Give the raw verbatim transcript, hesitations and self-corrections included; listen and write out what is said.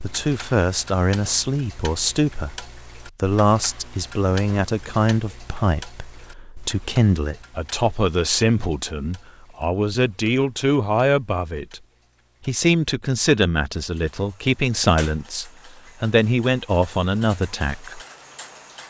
The two first are in a sleep or stupor. The last is blowing at a kind of pipe to kindle it. Atop of the simpleton, I was a deal too high above it. He seemed to consider matters a little, keeping silence, and then he went off on another tack.